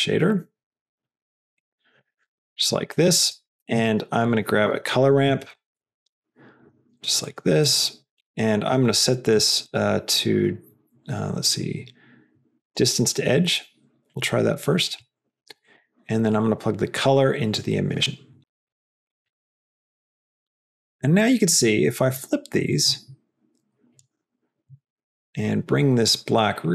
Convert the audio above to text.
shader, just like this. And I'm going to grab a color ramp, just like this. And I'm going to set this to, let's see, distance to edge. We'll try that first. And then I'm going to plug the color into the emission. And now you can see if I flip these and bring this black